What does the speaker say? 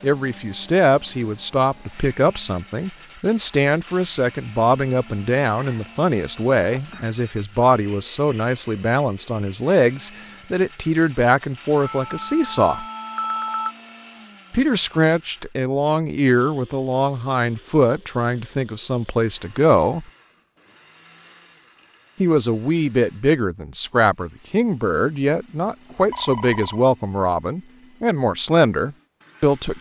Every few steps he would stop to pick up something, then stand for a second bobbing up and down in the funniest way, as if his body was so nicely balanced on his legs that it teetered back and forth like a seesaw. Peter scratched a long ear with a long hind foot, trying to think of some place to go. He was a wee bit bigger than Scrapper the Kingbird, yet not quite so big as Welcome Robin, and more slender. Bill took